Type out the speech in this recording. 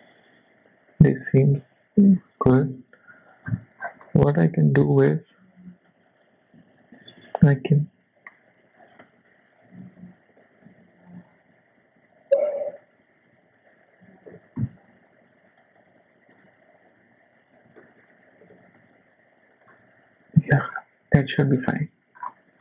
This seems good. What I can do is I can that should be fine.